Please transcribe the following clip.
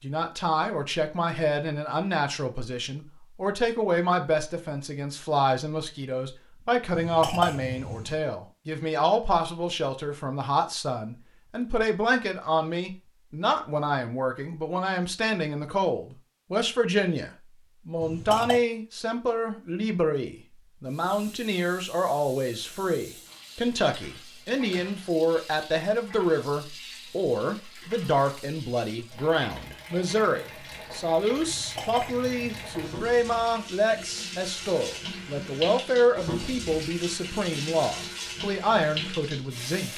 Do not tie or check my head in an unnatural position, or take away my best defense against flies and mosquitoes by cutting off my mane or tail. Give me all possible shelter from the hot sun, and put a blanket on me, not when I am working, but when I am standing in the cold. West Virginia. Montani semper liberi. The mountaineers are always free. Kentucky. Indian for at the head of the river, or the dark and bloody ground. Missouri. Salus populi suprema lex esto. Let the welfare of the people be the supreme law. Iron coated with zinc.